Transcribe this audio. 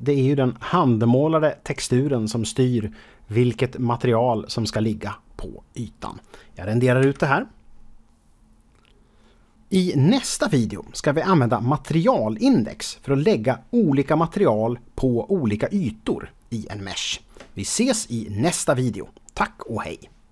Det är ju den handmålade texturen som styr vilket material som ska ligga på ytan. Jag renderar ut det här. I nästa video ska vi använda materialindex för att lägga olika material på olika ytor i en mesh. Vi ses i nästa video. Tack och hej!